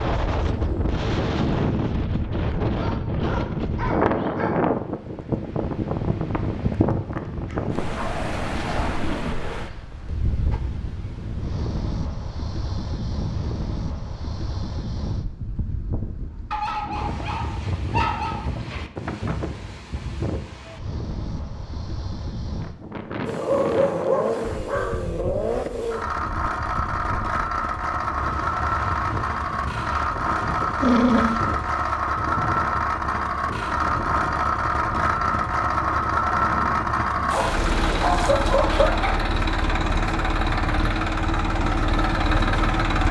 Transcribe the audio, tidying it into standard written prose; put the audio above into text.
(no speech)